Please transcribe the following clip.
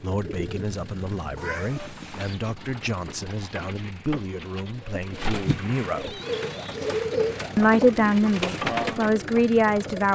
Lord Bacon is up in the library, and Dr. Johnson is down in the billiard room playing Fool Nero. Lighted down nimble, while his greedy eyes devour